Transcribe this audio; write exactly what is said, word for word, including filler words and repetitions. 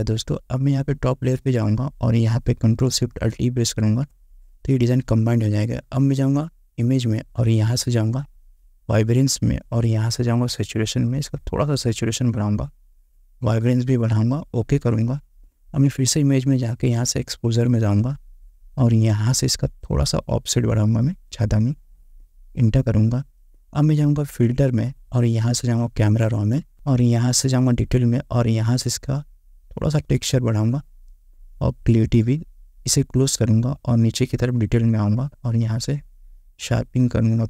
दोस्तों अब मैं यहाँ पे टॉप लेयर पे जाऊँगा और यहाँ पे कंट्रोल शिफ्ट अल्ट ई प्रेस करूँगा तो ये डिज़ाइन कंबाइंड हो जाएगा। अब मैं जाऊँगा इमेज में और यहाँ से जाऊँगा वाइब्रेंस में और यहाँ से जाऊँगा सैचुरेशन में, इसका थोड़ा सा सैचुरेशन बढ़ाऊँगा, वाइब्रेंस भी बढ़ाऊँगा, ओके करूँगा। अब मैं फिर से इमेज में जाके यहाँ से एक्सपोजर में जाऊँगा और यहाँ से इसका थोड़ा सा ऑफसेट बढ़ाऊँगा, मैं ज़्यादा नहीं, इंटर करूँगा। अब मैं जाऊँगा फिल्टर में और यहाँ से जाऊँगा कैमरा रॉ में और यहाँ से जाऊँगा डिटेल में और यहाँ से इसका थोड़ा सा टेक्सचर बढ़ाऊँगा और क्लियरिटी भी, इसे क्लोज करूँगा और नीचे की तरफ डिटेल में आऊँगा और यहाँ से शार्पिंग करूँगा